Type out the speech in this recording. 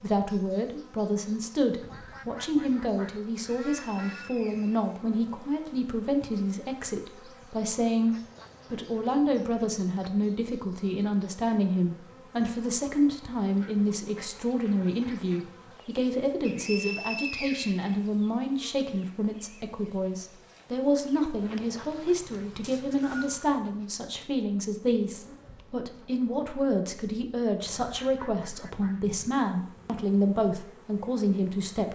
Without a word, Brotherson stood, watching him go till he saw his hand fall on the knob, when he quietly prevented his exit by saying. But Orlando Brotherson had no difficulty in understanding him, and for the second time in this extraordinary interview he gave evidences of agitation and of a mind shaken from its equipoise. There was nothing in his whole history to give him an understanding of such feelings as these. But in what words could he urge such a request upon this man, startling them both and causing him to step